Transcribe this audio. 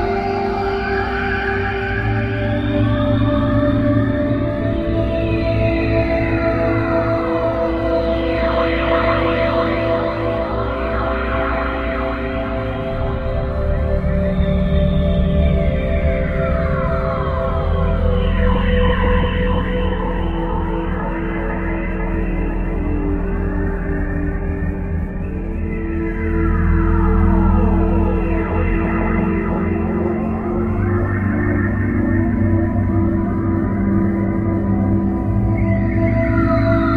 (no speech)